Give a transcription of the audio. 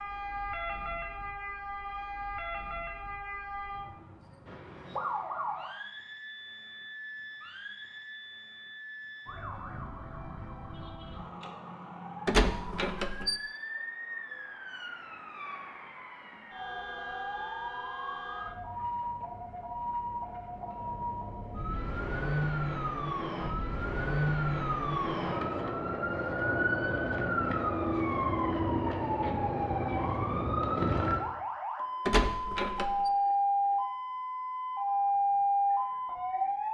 (no speech)